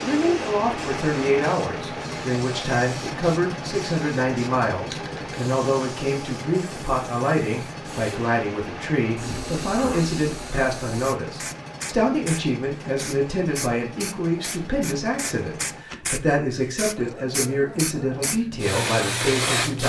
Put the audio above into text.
remained aloft for 38 hours, during which time it covered 690 miles, and although it came to brief hot alighting by colliding with a tree, the final incident passed unnoticed. Astounding achievement has been attended by an equally stupendous accident, but that is accepted as a mere incidental detail by the faithful